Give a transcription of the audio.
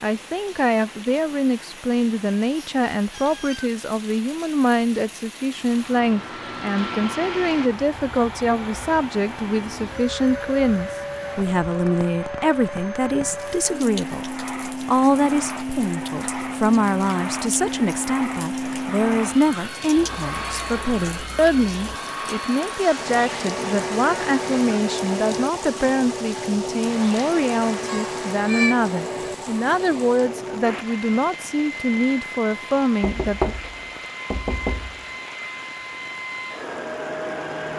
I think I have therein explained the nature and properties of the human mind at sufficient length, and considering the difficulty of the subject with sufficient clearness. We have eliminated everything that is disagreeable, all that is painful, from our lives to such an extent that there is never any cause for pity. Thirdly, it may be objected that one affirmation does not apparently contain more reality than another. In other words, that we do not seem to need for affirming that